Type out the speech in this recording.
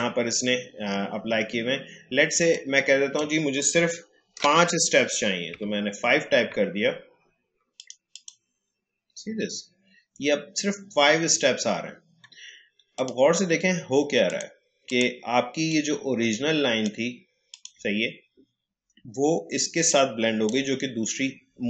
यहाँ पर इसने अप्लाई किए हुए हैं। लेट्स से मैं कह देता हूँ जी मुझे सिर्फ 5 स्टेप्स चाहिए, तो मैंने 5 टाइप कर दिया। सी दिस, ये अब सिर्फ 5 स्टेप्स आ रहे हैं। अब गौर से देखें हो क्या रहा है कि आपकी ये जो ओरिजिनल लाइन थी, सही है, वो इसके साथ ब्लेंड हो गई, जो कि दूसरी